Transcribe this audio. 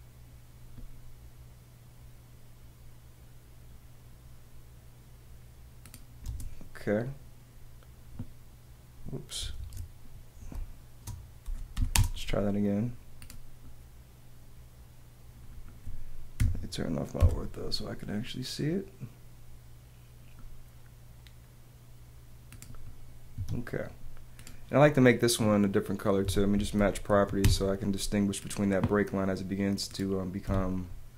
Okay. Oops. Let's try that again. Let me turn off my ortho so I can actually see it. Okay. And I like to make this one a different color too. Let me just match properties so I can distinguish between that break line as it begins to become